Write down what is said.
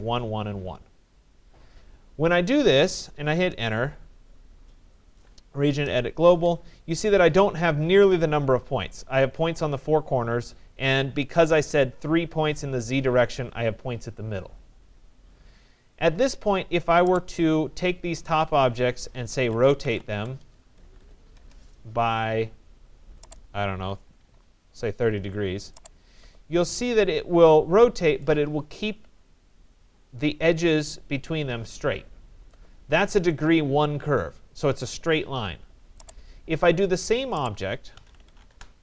1, 1, and 1. When I do this and I hit enter, region edit global, you see that I don't have nearly the number of points. I have points on the 4 corners, and because I said 3 points in the z direction, I have points at the middle. At this point, if I were to take these top objects and say rotate them by, I don't know, say 30 degrees, you'll see that it will rotate, but it will keep the edges between them straight. That's a degree 1 curve, so it's a straight line. If I do the same object